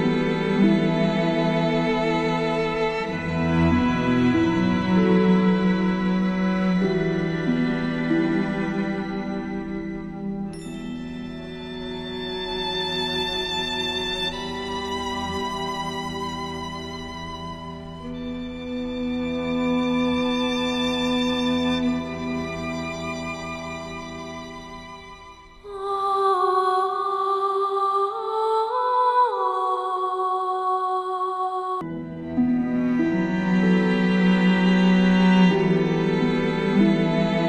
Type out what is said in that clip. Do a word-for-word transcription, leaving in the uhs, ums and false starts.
(no speech)